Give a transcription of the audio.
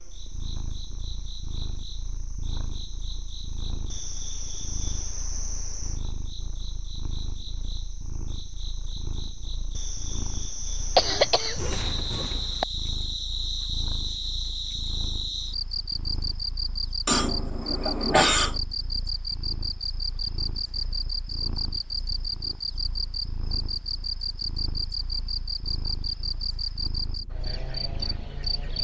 (no speech)